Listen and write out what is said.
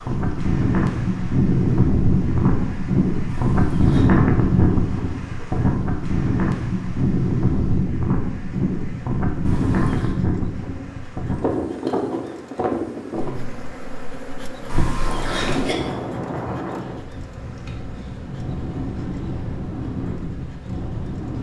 (no speech)